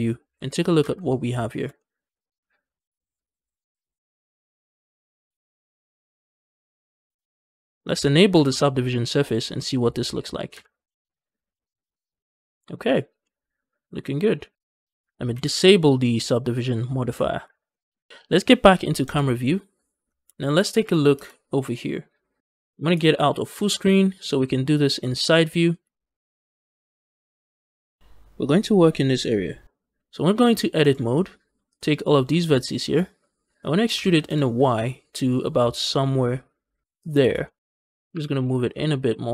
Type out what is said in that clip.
you and take a look at what we have here. Let's enable the subdivision surface and see what this looks like. Okay, looking good. Let me disable the subdivision modifier. Let's get back into camera view. Now let's take a look over here. I'm going to get out of full screen so we can do this in side view. We're going to work in this area. So we're going to edit mode, take all of these vertices here. I want to extrude it in a Y to about somewhere there. I'm just going to move it in a bit more.